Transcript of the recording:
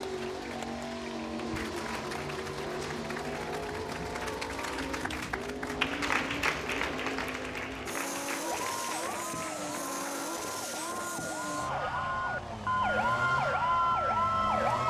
(no speech)